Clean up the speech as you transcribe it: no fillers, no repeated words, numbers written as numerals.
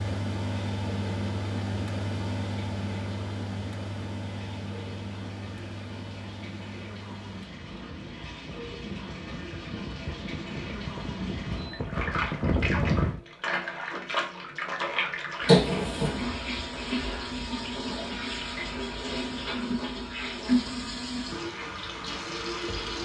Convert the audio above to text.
(no speech)